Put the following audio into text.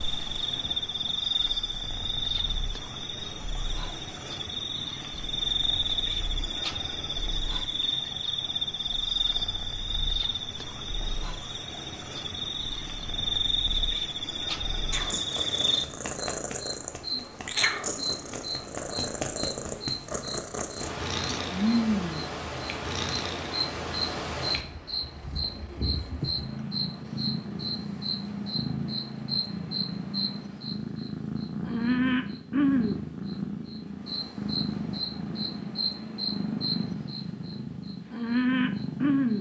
(no speech)